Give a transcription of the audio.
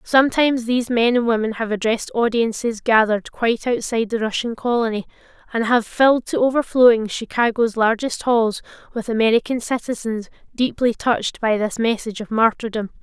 Sometimes these men and women have addressed audiences gathered quite outside the Russian colony, and have filled to overflowing Chicago's largest halls with American citizens deeply touched by this message of martyrdom.